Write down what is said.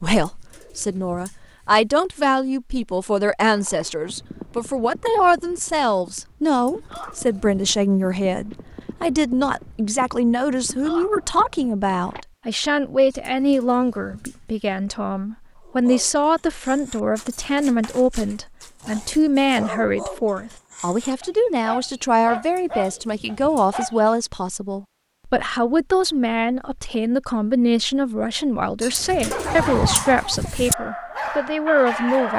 "Well," said Nora, "I don't value people for their ancestors, but for what they are themselves." "No," said Brenda, shaking her head. "I did not exactly notice whom you were talking about." "I shan't wait any longer," began Tom, when they saw the front door of the tenement opened, and 2 men hurried forth. "All we have to do now is to try our very best to make it go off as well as possible." "But how would those men obtain the combination of Russian Wilder's safe?" Several scraps of paper, but they were of no